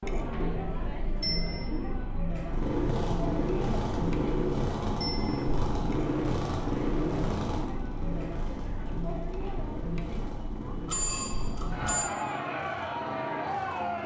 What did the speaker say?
(no speech)